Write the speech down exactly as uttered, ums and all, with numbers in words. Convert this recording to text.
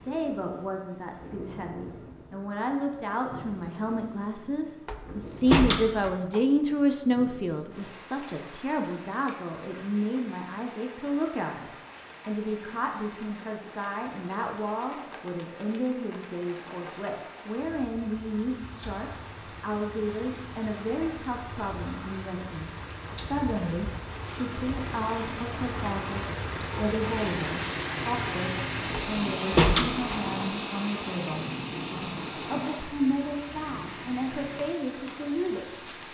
say, but wasn't that suit heavy? And when I looked out through my helmet glasses, it seemed as if I was digging through a snowfield with such a terrible dazzle it made my eyes ache to look at it. And to be caught between her side and that wall would have ended his days forthwith, wherein we meet sharks, alligators, and a very tough problem in wrestling. Suddenly, she pulled out of her pocket a revolver, cocked it, and resting her hand on the table. A Bristol metal flash, and at her failure to salute it.